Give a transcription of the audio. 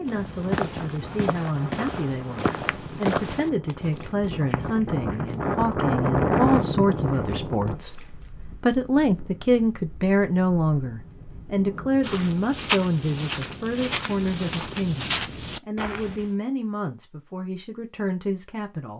not to let each other see how unhappy they were, and pretended to take pleasure in hunting and hawking and all sorts of other sports. But at length the king could bear it no longer, and declared that he must go and visit the furthest corners of his kingdom, and that it would be many months before he should return to his capital.